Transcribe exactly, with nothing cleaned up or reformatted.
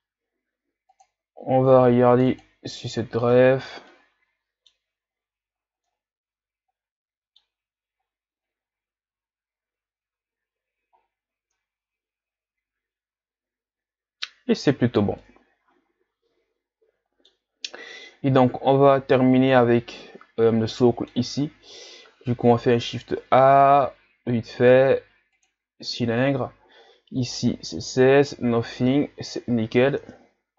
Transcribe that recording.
On va regarder si cette greffe. Et c'est plutôt bon. Et donc on va terminer avec euh, le socle ici. Du coup on va faire un shift A, vite fait, cylindre. Ici c'est seize, nothing, c'est nickel.